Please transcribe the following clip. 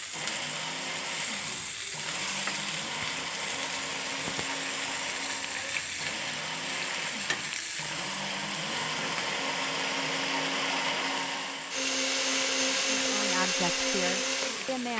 Object here.